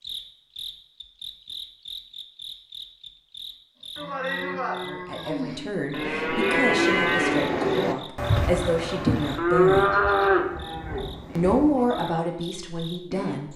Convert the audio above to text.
At every turn, because she had the strength to walk, as though she did not bear it. No more about a beast when he'd done,